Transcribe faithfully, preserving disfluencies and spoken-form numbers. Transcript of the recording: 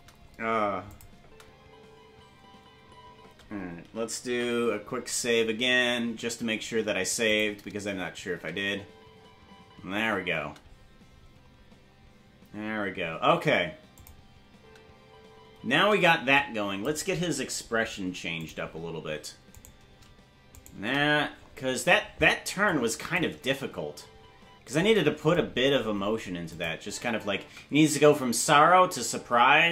Uh, Alright, let's do a quick save again, just to make sure that I saved, because I'm not sure if I did. And there we go. There we go. Okay. Now we got that going. Let's get his expression changed up a little bit. Nah, because that, that turn was kind of difficult. Because I needed to put a bit of emotion into that. Just kind of like, it needs to go from sorrow to surprise.